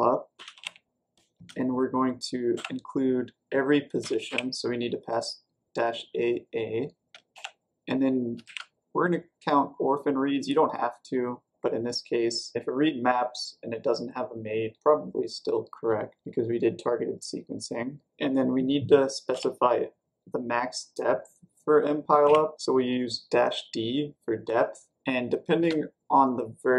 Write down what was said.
up, and we're going to include every position, so we need to pass -AA, and then we're going to count orphan reads. You don't have to, but in this case, if a read maps and it doesn't have a mate, probably still correct because we did targeted sequencing. And then we need to specify the max depth for mpileup, so we use -D for depth, and depending on the version